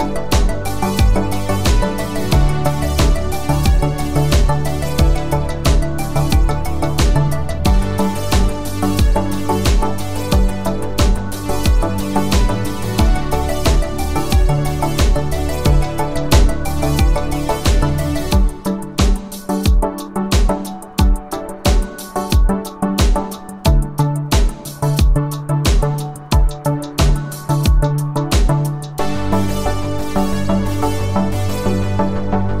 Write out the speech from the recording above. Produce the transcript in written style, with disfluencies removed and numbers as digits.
(no speech)